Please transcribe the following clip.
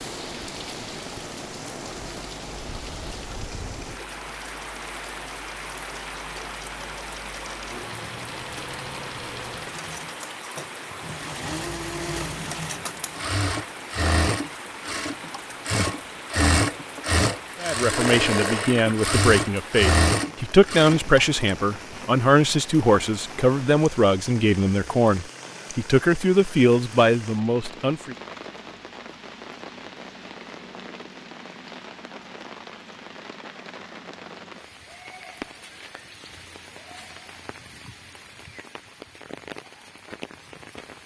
Reformation that began with the breaking of faith. He took down his precious hamper, unharnessed his 2 horses, covered them with rugs, and gave them their corn. He took her through the fields by the most unfrequented.